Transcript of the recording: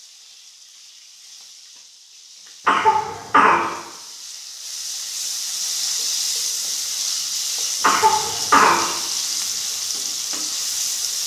(no speech)